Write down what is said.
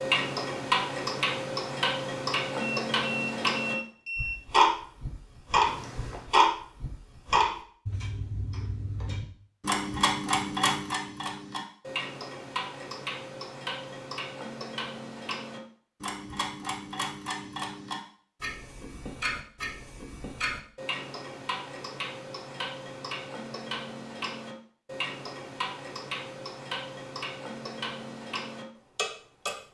(no speech)